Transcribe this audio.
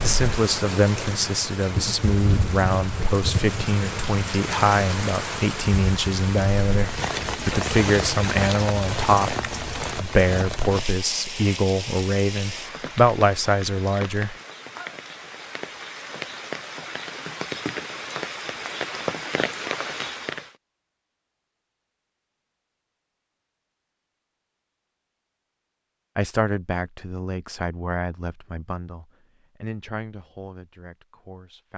The simplest of them consisted of a smooth, round post 15 or 20 feet high and about 18 inches in diameter, with the figure of some animal on top, a bear, porpoise, eagle, or raven, about life size or larger. I started back to the lakeside where I had left my bundle, and in trying to hold a direct course